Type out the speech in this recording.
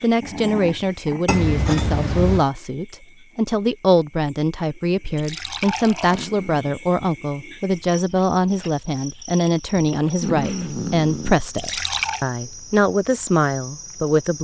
The next generation or two would amuse themselves with a lawsuit, until the old Brandon type reappeared in some bachelor brother or uncle with a Jezebel on his left hand and an attorney on his right, and presto. Not with a smile, but with a